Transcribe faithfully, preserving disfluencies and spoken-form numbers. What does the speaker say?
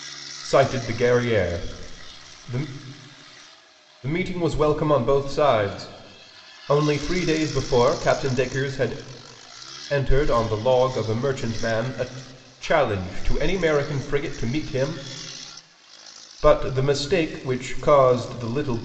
cited the Guerriere. The, the meeting was welcome on both sides. Only three days before, Captain Dacres had entered on the log of a merchantman a challenge to any American frigate to meet him, but the mistake which caused the little